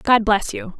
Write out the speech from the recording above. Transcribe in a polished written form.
God bless you.